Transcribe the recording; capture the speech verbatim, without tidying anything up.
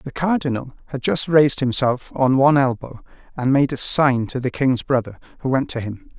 The cardinal had just raised himself on one elbow and made a sign to the king's brother, who went to him.